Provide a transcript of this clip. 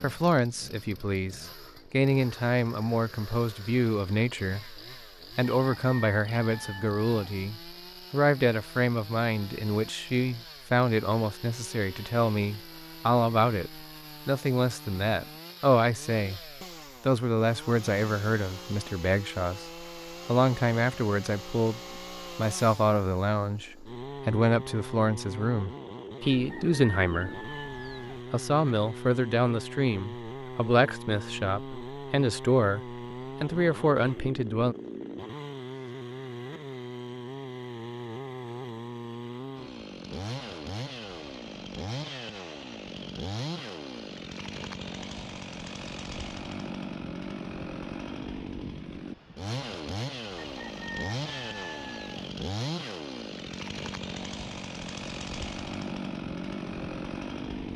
For Florence, if you please, gaining in time a more composed view of nature, and overcome by her habits of garrulity, arrived at a frame of mind in which she found it almost necessary to tell me all about it. Nothing less than that. Oh, I say, those were the last words I ever heard of Mr. Bagshaw's. A long time afterwards I pulled myself out of the lounge and went up to Florence's room. P. Dusenheimer. A sawmill further down the stream, a blacksmith shop, and a store, and 3 or 4 unpainted dwellings.